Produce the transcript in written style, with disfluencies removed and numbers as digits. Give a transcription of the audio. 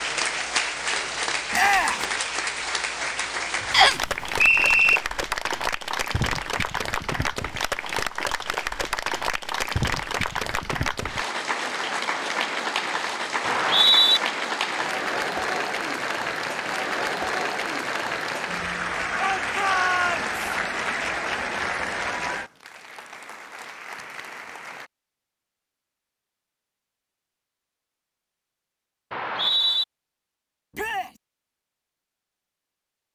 (no speech)